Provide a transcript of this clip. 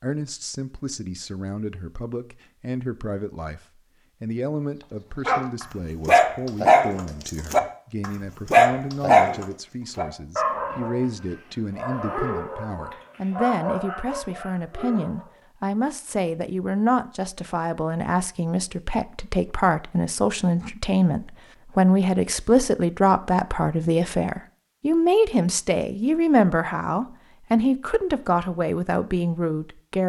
Earnest simplicity surrounded her public and her private life, and the element of personal display was wholly foreign to her. Gaining a profound knowledge of its resources, he raised it to an independent power. And then, if you press me for an opinion, I must say that you were not justifiable in asking Mr. Peck to take part in a social entertainment when we had explicitly dropped that part of the affair. You made him stay, you remember how, and he couldn't have got away without being rude.